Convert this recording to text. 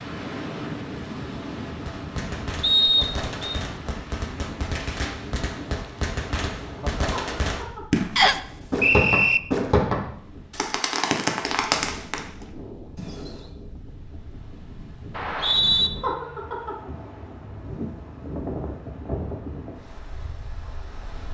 (no speech)